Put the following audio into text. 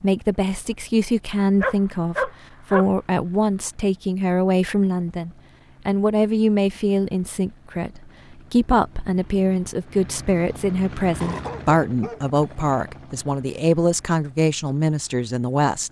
Make the best excuse you can think of for at once taking her away from London, and whatever you may feel in secret, keep up an appearance of good spirits in her presence. Barton of Oak Park is one of the ablest congregational ministers in the West.